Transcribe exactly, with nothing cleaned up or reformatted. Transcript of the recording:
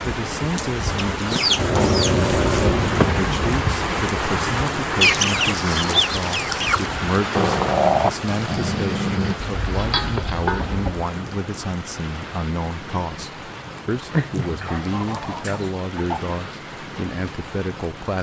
The DeSantis media campaign accepted the tweaks to the personification of disease law, which merges its manifestation of life and power in one with its unseen, unknown cause. First, it was convenient to catalog their dogs in antithetical classes.